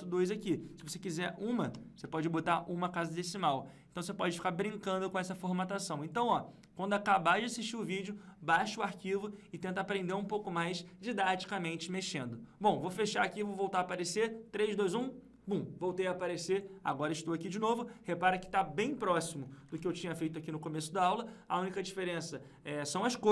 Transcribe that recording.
2 aqui. Se você quiser você pode botar uma casa decimal. Então, você pode ficar brincando com essa formatação. Então, ó, quando acabar de assistir o vídeo, baixa o arquivo e tenta aprender um pouco mais didaticamente mexendo. Bom, vou fechar aqui, vou voltar a aparecer. 3, 2, 1... Bum, voltei a aparecer, agora estou aqui de novo. Repara que está bem próximo do que eu tinha feito aqui no começo da aula. A única diferença são as cores.